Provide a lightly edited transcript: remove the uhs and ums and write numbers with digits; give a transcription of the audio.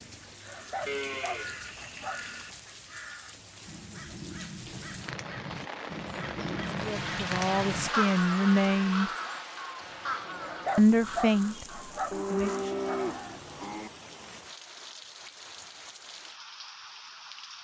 Of all the skin remained, under faint, which